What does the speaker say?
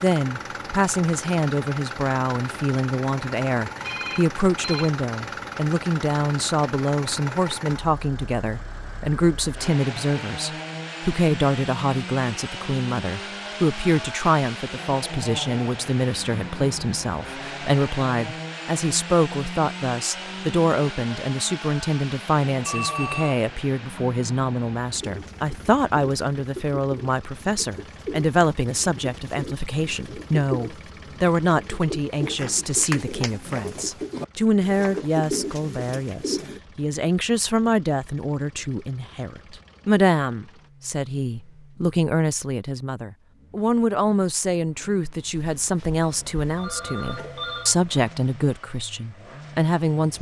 Then, passing his hand over his brow and feeling the want of air, he approached a window, and looking down saw below some horsemen talking together, and groups of timid observers. Fouquet darted a haughty glance at the Queen Mother, who appeared to triumph at the false position in which the minister had placed himself, and replied. As he spoke or thought thus, the door opened, and the Superintendent of Finances, Fouquet, appeared before his nominal master. I thought I was under the ferule of my professor, and developing a subject of amplification. No, there were not 20 anxious to see the King of France. To inherit, yes, Colbert, yes. He is anxious for my death in order to inherit. Madame, said he, looking earnestly at his mother, one would almost say in truth that you had something else to announce to me. Subject and a good Christian, and having once